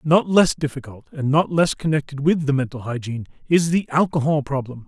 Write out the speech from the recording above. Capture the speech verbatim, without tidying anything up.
Not less difficult and not less connected with the mental hygiene is the alcohol problem.